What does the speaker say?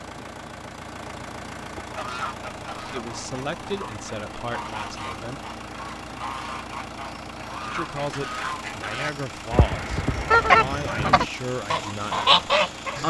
It was selected and set apart last November. Teacher calls it Niagara Falls. Why, I'm sure I do not know.